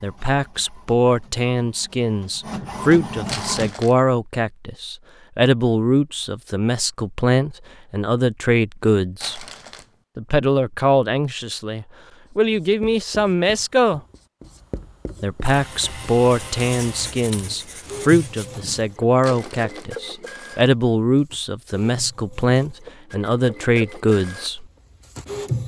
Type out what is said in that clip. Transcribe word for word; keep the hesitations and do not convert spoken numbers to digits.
Their packs bore tanned skins, fruit of the saguaro cactus, edible roots of the mescal plant, and other trade goods. The peddler called anxiously, "Will you give me some mescal?" Their packs bore tanned skins, fruit of the saguaro cactus, edible roots of the mescal plant, and other trade goods.